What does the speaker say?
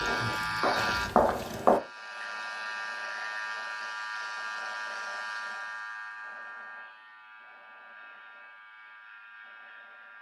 (no speech)